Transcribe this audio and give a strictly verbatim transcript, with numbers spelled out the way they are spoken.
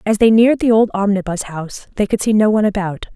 As they neared the old omnibus house, they could see no one about.